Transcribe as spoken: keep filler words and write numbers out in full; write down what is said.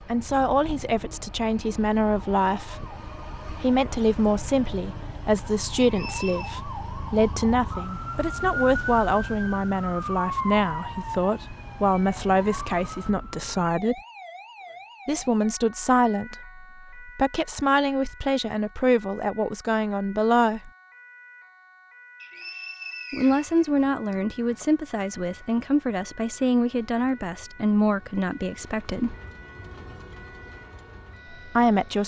And so all his efforts to change his manner of life, he meant to live more simply, as the students live, led to nothing. But it's not worthwhile altering my manner of life now, he thought, while Maslova's case is not decided. This woman stood silent, but kept smiling with pleasure and approval at what was going on below. When lessons were not learned, he would sympathize with and comfort us by saying we had done our best and more could not be expected. I am at your